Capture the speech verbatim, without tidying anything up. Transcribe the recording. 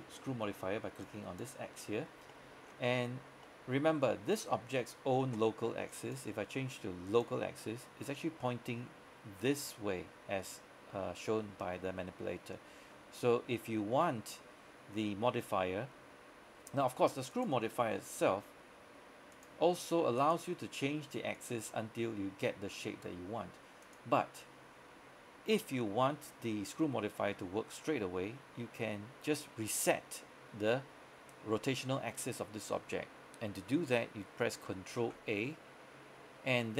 screw modifier by clicking on this X here. And remember, this object's own local axis, if I change to local axis, is actually pointing this way as uh, shown by the manipulator. So if you want the modifier, now of course the screw modifier itself also allows you to change the axis until you get the shape that you want. But if you want the screw modifier to work straight away, you can just reset the rotational axis of this object. And to do that, you press control A, and